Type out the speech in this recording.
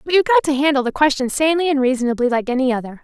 But you've got to handle the question sanely and reasonably like any other.